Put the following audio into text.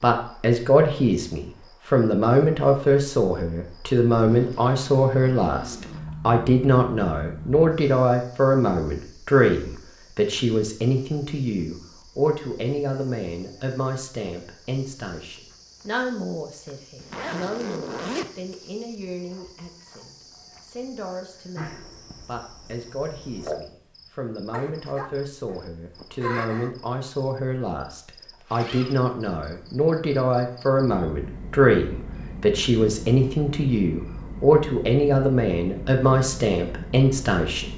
But as God hears me, from the moment I first saw her to the moment I saw her last, I did not know, nor did I for a moment dream that she was anything to you or to any other man of my stamp and station. No more, said he, no more than in a yearning accent. Send Doris to me. But as God hears me, from the moment I first saw her to the moment I saw her last, I did not know, nor did I for a moment dream that she was anything to you or to any other man of my stamp and station.